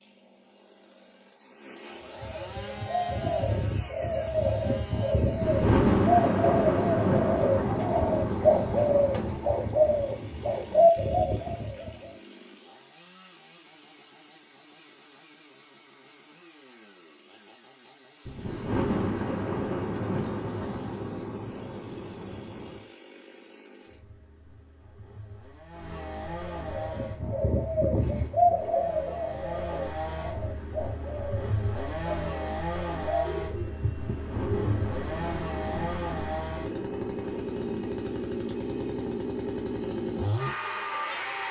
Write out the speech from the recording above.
(no speech)